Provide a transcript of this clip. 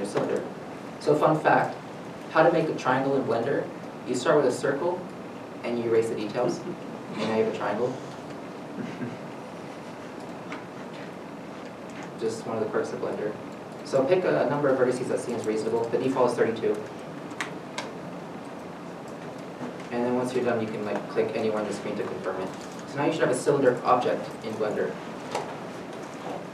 cylinder. So fun fact, how to make a triangle in Blender. You start with a circle and you erase the details. And now you have a triangle. Just one of the perks of Blender. So pick a number of vertices that seems reasonable. The default is 32. And then once you're done, you can click anywhere on the screen to confirm it. So now you should have a cylinder object in Blender.